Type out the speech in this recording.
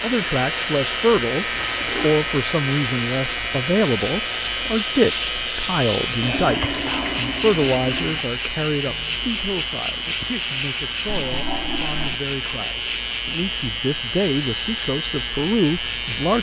Other tracks less fertile, or for some reason less available, are ditched, tiled, and diked, and fertilizers are carried up steep hillsides or kicked in naked soil upon the very crags. At least to this day, the seacoast of Peru is largely